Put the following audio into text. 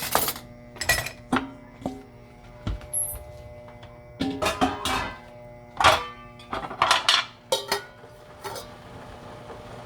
(no speech)